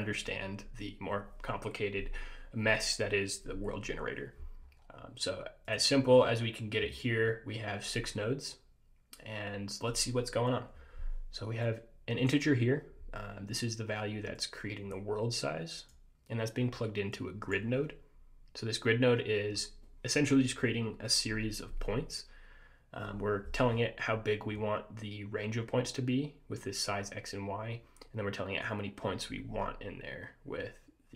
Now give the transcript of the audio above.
understand the more complicated mess that is the world generator. So as simple as we can get it here, we have 6 nodes, and let's see what's going on. So we have an integer here. This is the value that's creating the world size, and that's being plugged into a grid node. So this grid node is essentially just creating a series of points. We're telling it how big we want the range of points to be with this size X and Y, and then we're telling it how many points we want in there with